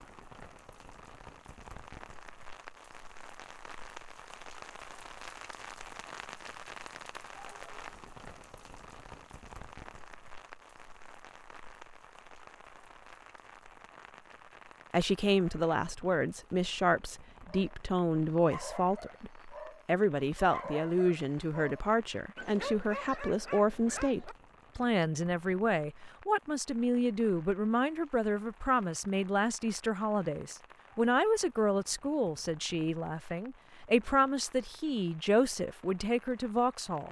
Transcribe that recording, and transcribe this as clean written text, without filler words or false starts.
As she came to the last words, Miss Sharp's deep-toned voice faltered. Everybody felt the allusion to her departure and to her hapless orphan state. Plans in every way. What must Amelia do but remind her brother of a promise made last Easter holidays? "When I was a girl at school," said she, laughing, "a promise that he, Joseph, would take her to Vauxhall.